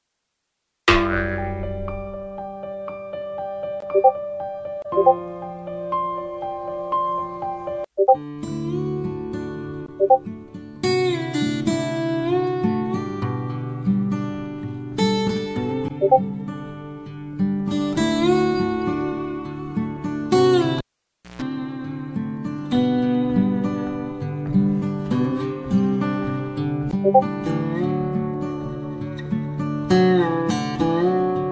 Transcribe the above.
(no speech)